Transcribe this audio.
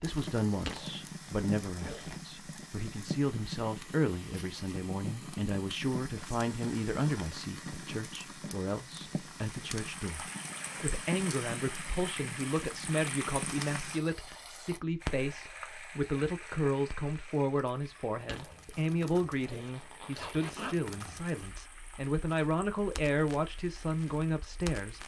This was done once, but never afterwards, for he concealed himself early every Sunday morning, and I was sure to find him either under my seat at church, or else at the church door. With anger and repulsion he looked at Smerdyukov's immaculate, sickly face, with the little curls combed forward on his forehead. Amiable greeting, he stood still in silence, and with an ironical air watched his son going upstairs,